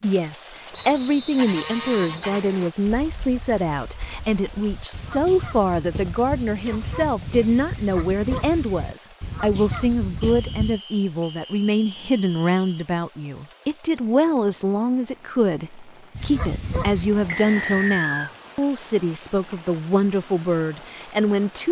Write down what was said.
Yes, everything in the emperor's garden was nicely set out, and it reached so far that the gardener himself did not know where the end was. I will sing of good and of evil that remain hidden round about you. It did well as long as it could. Keep it as you have done till now. The whole city spoke of the wonderful bird, and when 2